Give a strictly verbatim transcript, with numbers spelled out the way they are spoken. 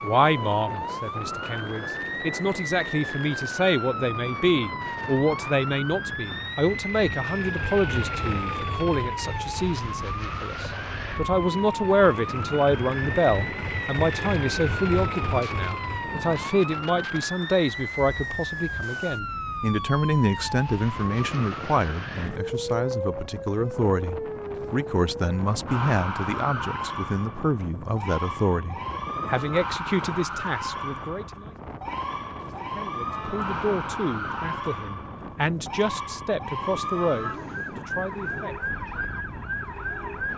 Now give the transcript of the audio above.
"Why, Mom," said Mister Kenwigs, "it's not exactly for me to say what they may be, or what they may not be." "I ought to make a hundred apologies to you for calling at such a season," said Nicholas, "but I was not aware of it until I had rung the bell, and my time is so fully occupied now that I feared it might be some days before I could possibly come again." In determining the extent of information required in the exercise of a particular authority, recourse then must be had to the objects within the purview of that authority. Having executed this task with great nicety, Mister Kenwigs pulled the door to after him, and just stepped across the road to try the effect.